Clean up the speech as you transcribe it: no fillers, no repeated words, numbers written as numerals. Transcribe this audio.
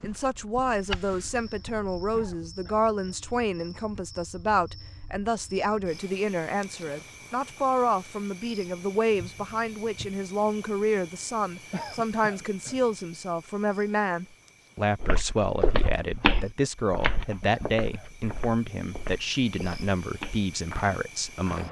In such wise of those sempiternal roses the garlands twain encompassed us about, and thus the outer to the inner answereth, not far off from the beating of the waves behind which in his long career the sun sometimes conceals himself from every man. Laughter swelled as he added that this girl had that day informed him that she did not number thieves and pirates among